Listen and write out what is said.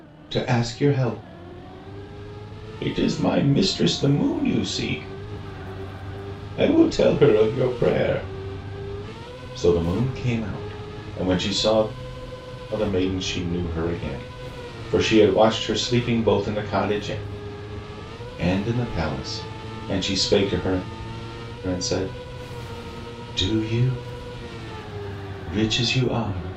to ask your help. It is my mistress the moon you seek. I will tell her of your prayer. So the moon came out, and when she saw the maiden she knew her again, for she had watched her sleeping both in the cottage and in the palace. And she spake to her and said, Do you, rich as you are,